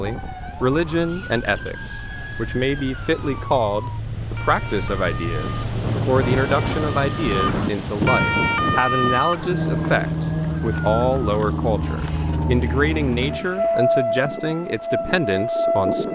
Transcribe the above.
religion and ethics, which may be fitly called the practice of ideas, or the introduction of ideas into life, have an analogous effect with all lower culture, in degrading nature and suggesting its dependence on